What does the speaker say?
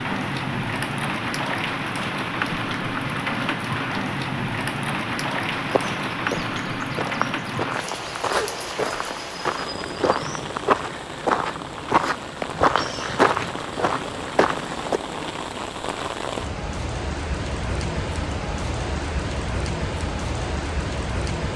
(no speech)